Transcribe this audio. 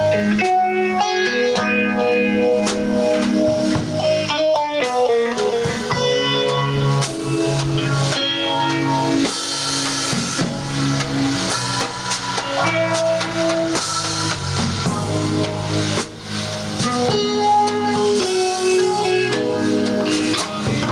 (no speech)